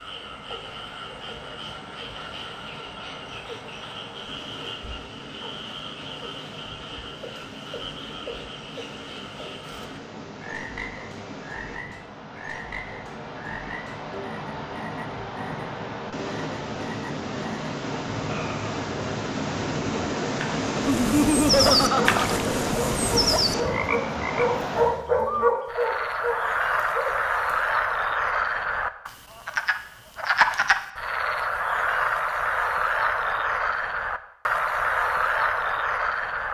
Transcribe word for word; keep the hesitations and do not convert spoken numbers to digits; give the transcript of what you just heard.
(no speech)